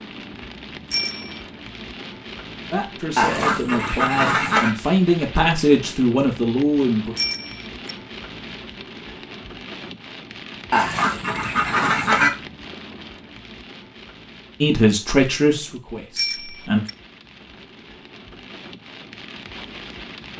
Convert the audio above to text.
After solving a trap and finding a passage through one of the low made his treacherous request, and